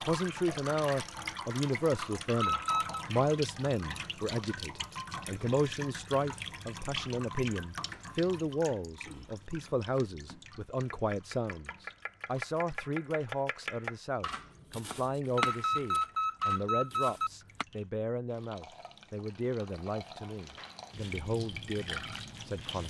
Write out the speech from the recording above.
Wasn't an hour of universal ferment. Mildest men were agitated, and commotion, strife of passion and opinion filled the walls of peaceful houses with unquiet sounds. I saw 3 grey hawks out of the south come flying over the sea, and the red drops they bear in their mouth, they were dearer than life to me. Then behold Deirdre, said Conor.